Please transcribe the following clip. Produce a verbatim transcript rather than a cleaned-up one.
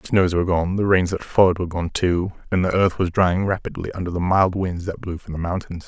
Snows were gone, the rains that followed were gone too, and the earth was drying rapidly under the mild winds that blew from the mountains.